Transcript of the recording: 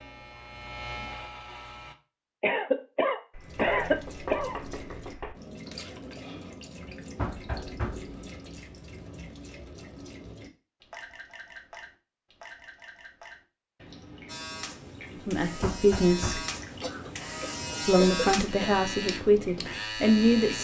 From active business. Along the front of the house is acquitted, and near the